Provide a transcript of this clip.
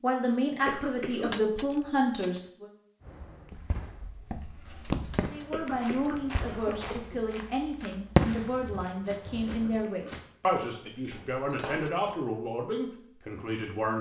while the main activity of the plume hunters was they were by no means averse to killing anything in the bird line that came in their way. "I suspect you should go unattended after all, Rodling," concluded Warren